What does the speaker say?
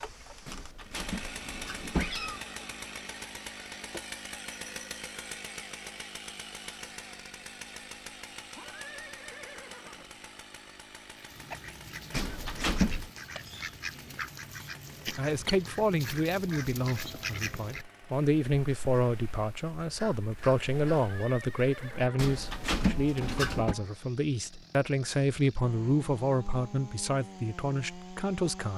I escaped falling to the avenue below, was the point. On the evening before our departure, I saw them approaching along one of the great avenues which lead into the plaza from the east, settling safely upon the roof of our apartment beside the tarnished Cantus car.